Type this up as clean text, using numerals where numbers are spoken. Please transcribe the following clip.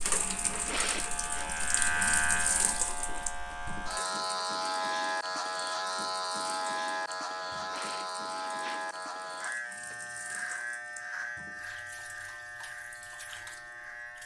(no speech)